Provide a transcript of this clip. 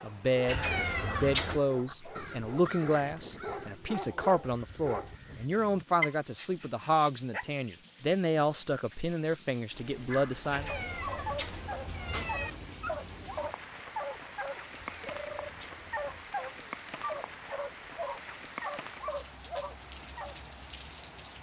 a bed, bedclothes, and a looking glass, and a piece of carpet on the floor. And your own father got to sleep with the hogs and the Tanyard. Then they all stuck a pin in their fingers to get blood to sign.